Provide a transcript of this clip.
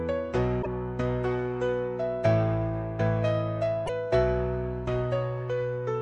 (no speech)